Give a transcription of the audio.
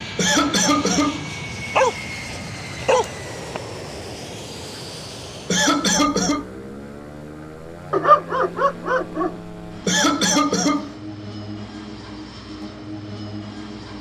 (no speech)